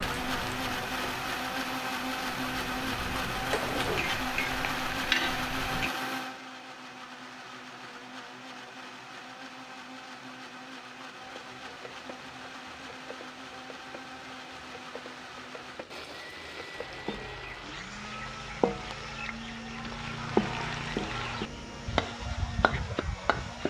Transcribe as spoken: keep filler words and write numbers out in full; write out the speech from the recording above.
(no speech)